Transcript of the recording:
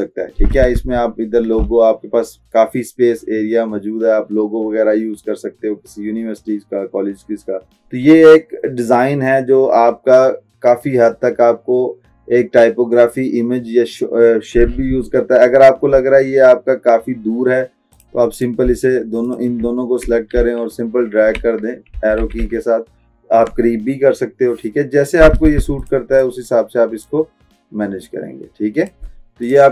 सकता है। ठीक है, इसमें आप इधर लोगो, आपके पास काफी स्पेस एरिया मौजूद है, आप लोगो वगैरह यूज कर सकते हो किसी यूनिवर्सिटीज का, कॉलेज का। तो ये एक डिजाइन है जो आपका काफी हद तक आपको एक टाइपोग्राफी, इमेज या शेप भी यूज करता है। अगर आपको लग रहा है ये आपका काफी दूर है तो आप सिंपल इसे इन दोनों को सिलेक्ट करें और सिंपल ड्रैग कर दें एरो की के साथ। आप करीब भी कर सकते हो। ठीक है, जैसे आपको ये सूट करता है उस हिसाब से आप इसको मैनेज करेंगे। ठीक है, तो ये आप